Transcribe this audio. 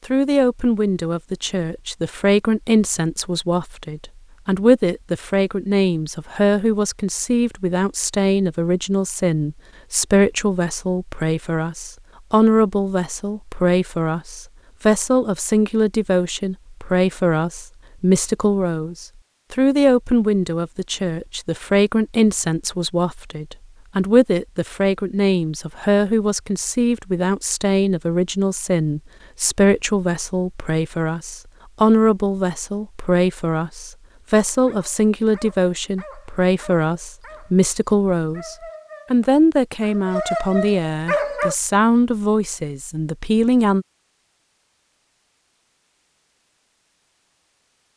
Through the open window of the church the fragrant incense was wafted, and with it the fragrant names of her who was conceived without stain of original sin. Spiritual vessel, pray for us. Honourable vessel, pray for us. Vessel of singular devotion, pray for us. Mystical rose. Through the open window of the church the fragrant incense was wafted, and with it the fragrant names of her who was conceived without stain of original sin. Spiritual vessel, pray for us. Honourable vessel, pray for us. Vessel of singular devotion, pray for us. Mystical rose. And then there came out upon the air the sound of voices and the pealing anthem